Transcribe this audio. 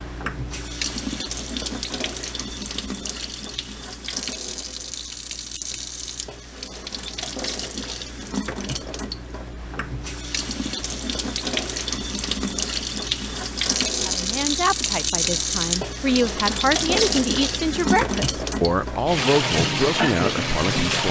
Appetite by this time, for you have had hardly anything to eat since your breakfast. Or all vocals broken out of one of these